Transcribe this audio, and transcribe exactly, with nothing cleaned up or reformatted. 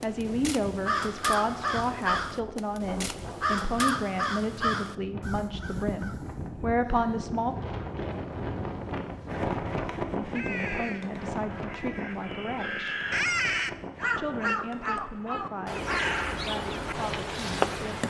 As he leaned over, his broad straw hat tilted on end, and Pony Grant meditatively munched the brim, whereupon the small thinking the pony had decided to treat him like a radish. Children amply promote by the radish opportunity.